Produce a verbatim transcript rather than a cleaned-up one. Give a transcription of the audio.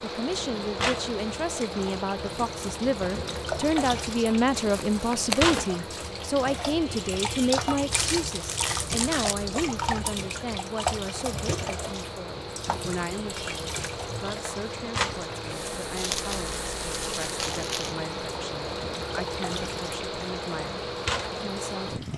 The commission with which you entrusted me about the fox's liver turned out to be a matter of impossibility, so I came today to make my excuses, and now I really can't understand what you are so grateful to me for. When I am with you, God so transports me that I am powerless to express the depth of my affection. I can but worship and admire myself.